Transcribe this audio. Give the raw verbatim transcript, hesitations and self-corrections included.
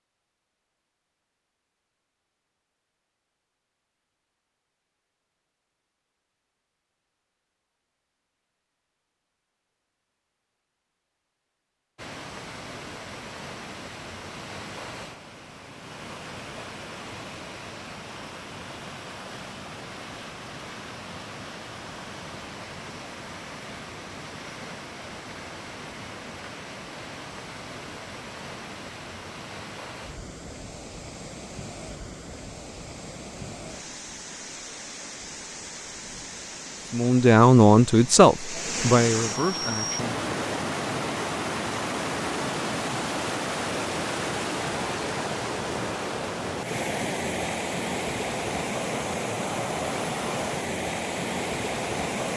Moon down onto itself by a reverse action.